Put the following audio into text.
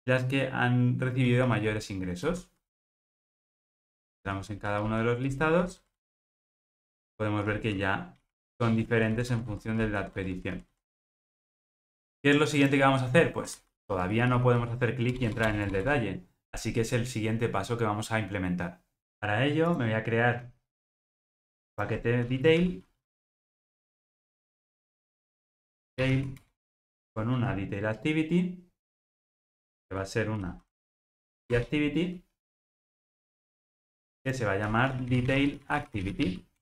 las que han recibido mayores ingresos. Entramos en cada uno de los listados. Podemos ver que ya son diferentes en función de la petición. ¿Qué es lo siguiente que vamos a hacer? Pues todavía no podemos hacer clic y entrar en el detalle. Así que es el siguiente paso que vamos a implementar. Para ello me voy a crear paquete detail con una detail activity, que va a ser una activity, que se va a llamar detail activity.